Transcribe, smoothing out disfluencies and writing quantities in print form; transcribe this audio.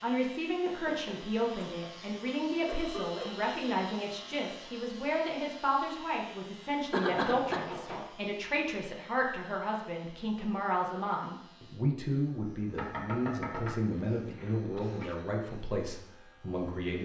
On receiving the kerchief he opened it, and reading the epistle and recognizing its gist, he was aware that his father's wife was essentially an adulteress and a traitress at heart to her husband, King Kamar al-Zaman. We too would be the means of placing the men of the inner world in their rightful place among created